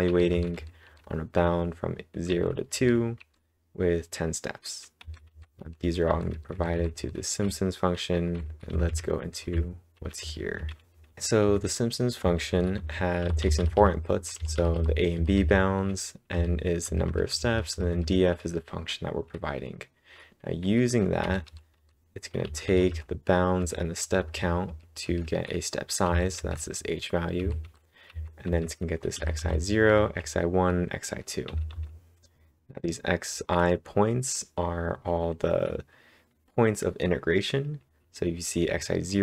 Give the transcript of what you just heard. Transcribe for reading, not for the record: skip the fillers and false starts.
evaluating on a bound from 0 to 2 with 10 steps. These are all going to be provided to the Simpsons function, and let's go into what's here. So the Simpsons function takes in 4 inputs, so the a and b bounds, n is the number of steps, and then df is the function that we're providing. Now using that, it's going to take the bounds and the step count to get a step size, so that's this h value, and then it's going to get this xi0, xi1, xi2. Now these xi points are all the points of integration, so if you see xi0